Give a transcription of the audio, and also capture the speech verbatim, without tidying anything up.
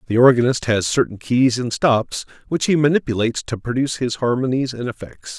The organist has certain keys and stops which he manipulates to produce his harmonies and effects.